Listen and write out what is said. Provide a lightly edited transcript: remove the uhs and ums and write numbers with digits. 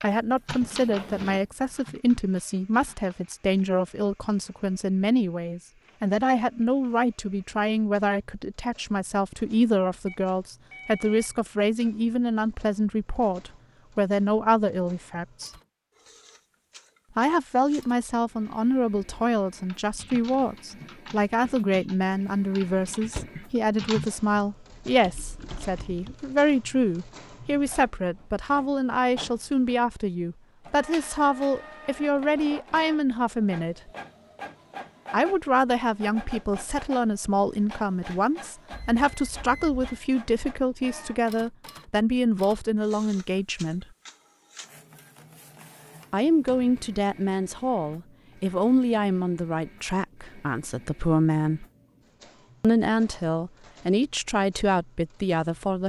I had not considered that my excessive intimacy must have its danger of ill consequence in many ways, and that I had no right to be trying whether I could attach myself to either of the girls, at the risk of raising even an unpleasant report, were there no other ill effects. I have valued myself on honorable toils and just rewards, like other great men under reverses, he added with a smile. Yes, said he, very true. Here we separate, but Havel and I shall soon be after you. That is, Havel, if you are ready, I am in half a minute. I would rather have young people settle on a small income at once and have to struggle with a few difficulties together than be involved in a long engagement. I am going to Dead Man's Hall, if only I am on the right track, answered the poor man. On an anthill, and each tried to outbid the other for the